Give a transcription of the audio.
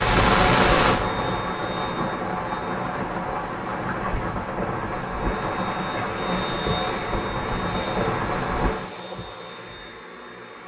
(no speech)